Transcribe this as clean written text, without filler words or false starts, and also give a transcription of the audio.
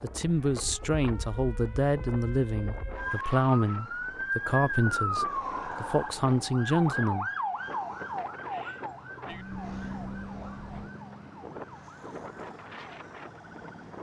The timbers strain to hold the dead and the living, the ploughmen, the carpenters, the fox-hunting gentlemen.